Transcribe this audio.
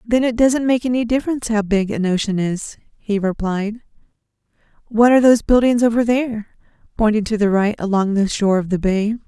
"Then it doesn't make any difference how big an ocean is," he replied. "What are those buildings over there?" pointing to the right along the shore of the bay.